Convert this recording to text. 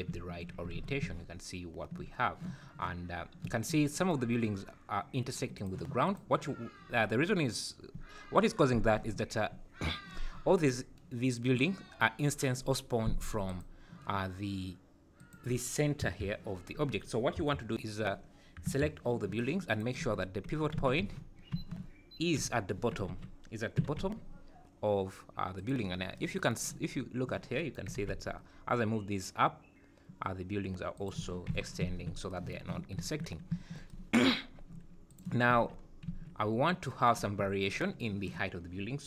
the right orientation, you can see what we have, and you can see some of the buildings are intersecting with the ground. The reason is, what is causing that is that all these buildings are instanced or spawned from the center here of the object. So what you want to do is select all the buildings and make sure that the pivot point is at the bottom of the building. And if you look at here, you can see that as I move these up, the buildings are also extending so that they are not intersecting. Now I want to have some variation in the height of the building,